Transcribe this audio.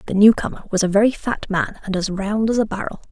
The newcomer was a very fat man and as round as a barrel.